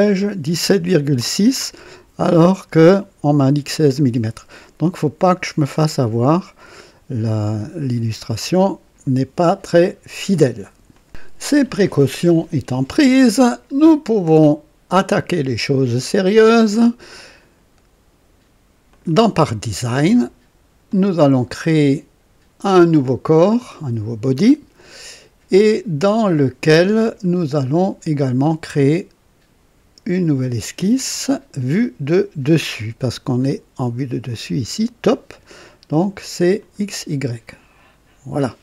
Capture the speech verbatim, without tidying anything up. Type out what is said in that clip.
dix-sept virgule six alors qu'on m'indique seize millimètres. Donc il ne faut pas que je me fasse avoir, l'illustration n'est pas très fidèle. Ces précautions étant prises, nous pouvons attaquer les choses sérieuses. Dans Part Design, nous allons créer un nouveau corps, un nouveau body, et dans lequel nous allons également créer une nouvelle esquisse vue de dessus, parce qu'on est en vue de dessus ici, top, donc c'est X Y. Voilà.